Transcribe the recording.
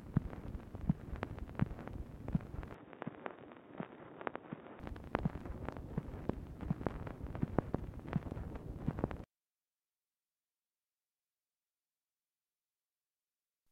(no speech)